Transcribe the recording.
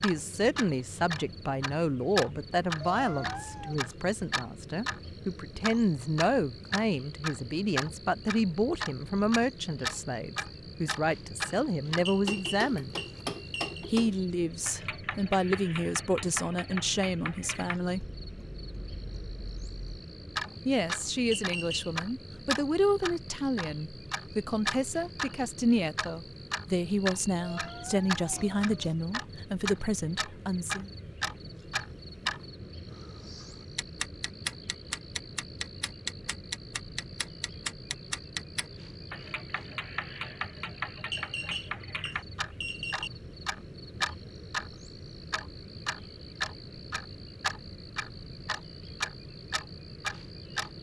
He is certainly subject by no law but that of violence to his present master, who pretends no claim to his obedience but that he bought him from a merchant of slaves, whose right to sell him never was examined. He lives, and by living here has brought dishonour and shame on his family. Yes, she is an Englishwoman, but the widow of an Italian, the Contessa di Castagneto. There he was now, standing just behind the general, and for the present unseen.